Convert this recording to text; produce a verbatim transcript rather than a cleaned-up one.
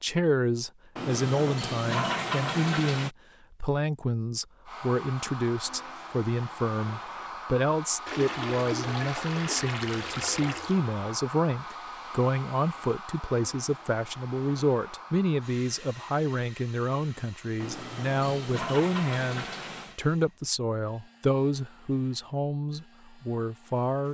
chairs, as in olden time, and Indian palanquins were introduced for the infirm, but else it was nothing singular to see females of rank going on foot to places of fashionable resort, many of these of high rank in their own countries, now, with hoe in hand, turned up the soil. Those whose homes were far